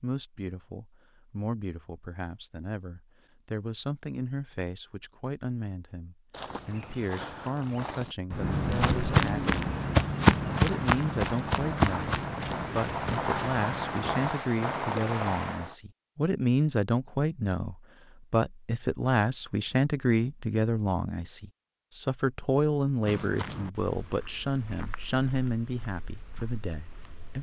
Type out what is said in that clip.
most beautiful, more beautiful perhaps than ever, there was something in her face which quite unmanned him, and appeared far more touching than the fairest agony. What it means I don't quite know, but if it lasts we shan't agree together long, I see. What it means I don't quite know, but if it lasts we shan't agree together long, I see. Suffer toil and labour if you will, but shun him and be happy for the day.